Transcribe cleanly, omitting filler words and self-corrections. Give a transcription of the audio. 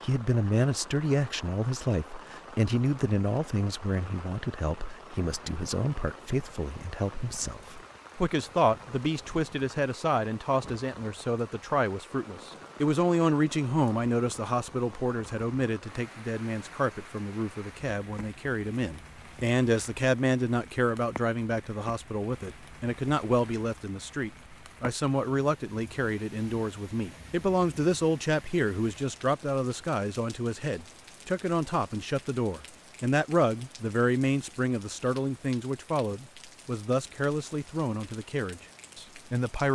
He had been a man of sturdy action all his life, and he knew that in all things wherein he wanted help, he must do his own part faithfully and help himself. Quick as thought, the beast twisted his head aside and tossed his antlers so that the try was fruitless. It was only on reaching home I noticed the hospital porters had omitted to take the dead man's carpet from the roof of the cab when they carried him in. And as the cabman did not care about driving back to the hospital with it, and it could not well be left in the street, I somewhat reluctantly carried it indoors with me. It belongs to this old chap here who has just dropped out of the skies onto his head. Chuck it on top and shut the door. And that rug, the very mainspring of the startling things which followed, was thus carelessly thrown onto the carriage. And the